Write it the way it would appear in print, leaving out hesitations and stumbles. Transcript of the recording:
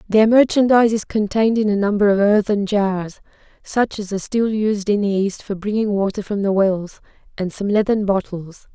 Their merchandise is contained in a number of earthen jars, such as are still used in the East for bringing water from the wells, and some leathern bottles.